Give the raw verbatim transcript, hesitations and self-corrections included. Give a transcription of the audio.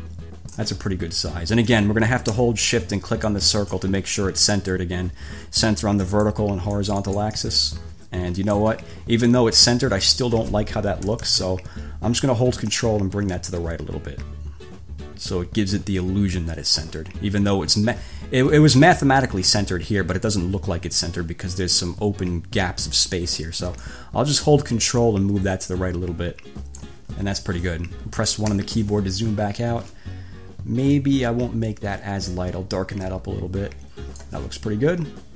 That's a pretty good size. And again, we're going to have to hold shift and click on the circle to make sure it's centered again. Center on the vertical and horizontal axis. And you know what? Even though it's centered, I still don't like how that looks, so I'm just going to hold control and bring that to the right a little bit. So it gives it the illusion that it's centered, even though it's ma it, it was mathematically centered here, but it doesn't look like it's centered because there's some open gaps of space here. So I'll just hold control and move that to the right a little bit. And that's pretty good. Press one on the keyboard to zoom back out. Maybe I won't make that as light. I'll darken that up a little bit. That looks pretty good.